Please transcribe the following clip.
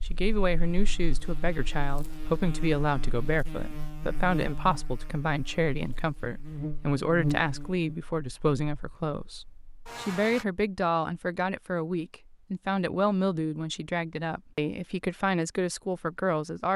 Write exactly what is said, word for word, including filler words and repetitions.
She gave away her new shoes to a beggar child, hoping to be allowed to go barefoot, but found it impossible to combine charity and comfort, and was ordered to ask leave before disposing of her clothes. She buried her big doll and forgot it for a week, and found it well mildewed when she dragged it up. If he could find as good a school for girls as ours,